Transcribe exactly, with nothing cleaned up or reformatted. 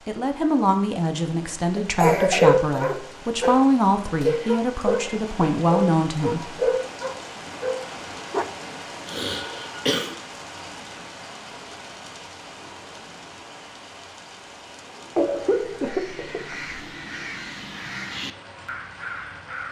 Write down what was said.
It led him along the edge of an extended tract of chaparral, which, following all three, he had approached to the point well known to him.